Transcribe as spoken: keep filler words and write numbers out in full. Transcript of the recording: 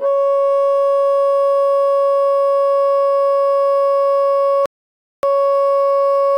(no speech)